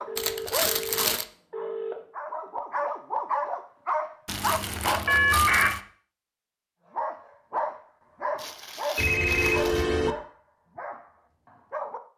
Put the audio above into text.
(no speech)